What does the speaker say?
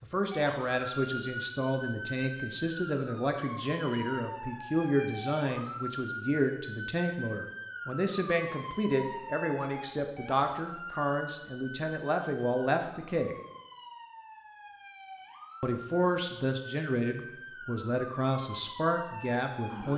The first apparatus which was installed in the tank consisted of an electric generator of peculiar design which was geared to the tank motor. When this had been completed, everyone except the doctor, Carnes, and Lieutenant Leffingwell left the cave. A force thus generated was led across a spark gap with